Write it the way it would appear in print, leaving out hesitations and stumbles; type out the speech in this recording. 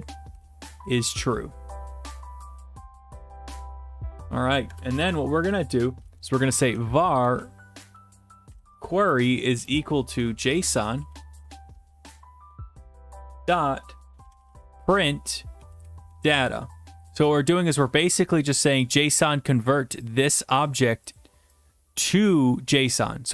is true. All right, and then what we're gonna do is we're gonna say var query is equal to JSON dot print data. So what we're doing is we're basically just saying JSON convert this object to JSON. So